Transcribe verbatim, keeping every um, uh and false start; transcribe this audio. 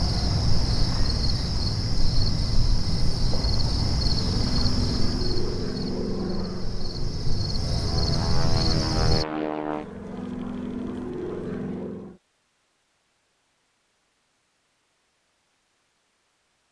(no speech)